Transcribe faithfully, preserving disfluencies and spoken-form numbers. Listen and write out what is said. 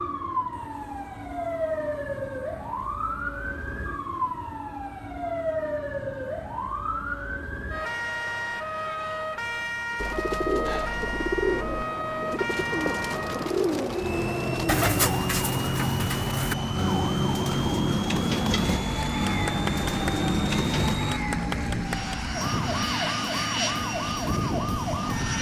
(no speech)